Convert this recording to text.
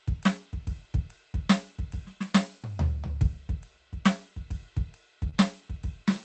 (no speech)